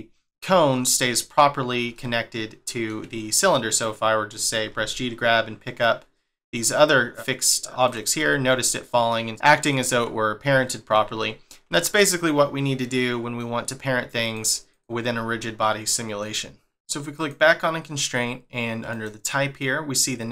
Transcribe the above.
cone stays properly connected to the cylinder. So if I were to say press G to grab and pick up these other fixed objects here, notice it falling and acting as though it were parented properly. And that's basically what we need to do when we want to parent things within a rigid body simulation. So if we click back on a constraint and under the type here, we see the